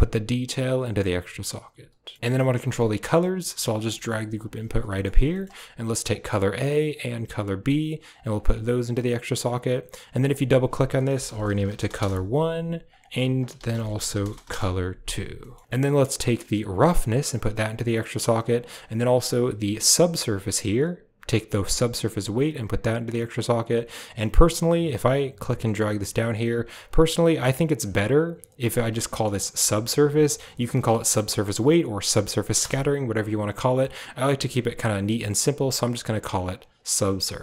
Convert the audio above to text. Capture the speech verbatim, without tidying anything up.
put the detail into the extra socket. And then I want to control the colors, so I'll just drag the group input right up here, and let's take color A and color B, and we'll put those into the extra socket. And then if you double click on this, I'll rename it to color one, and then also color two. And then let's take the roughness and put that into the extra socket, and then also the subsurface here, take the subsurface weight and put that into the extra socket. And personally, if I click and drag this down here, personally, I think it's better if I just call this subsurface. You can call it subsurface weight or subsurface scattering, whatever you want to call it. I like to keep it kind of neat and simple, so I'm just going to call it subsurface.